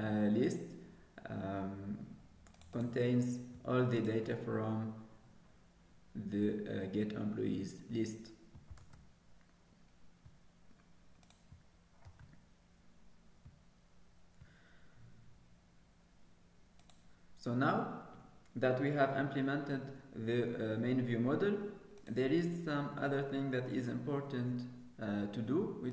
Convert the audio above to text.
list contains all the data from the get employees list. So now that we have implemented the main view model, there is some other thing that is important to do, which